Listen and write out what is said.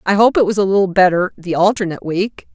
I hope it was a little better the alternate week.